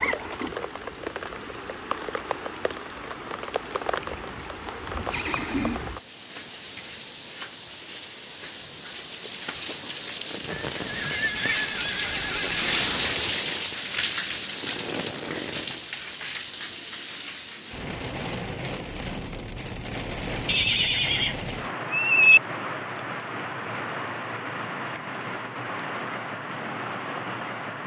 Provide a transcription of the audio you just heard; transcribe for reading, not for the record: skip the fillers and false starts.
(no speech)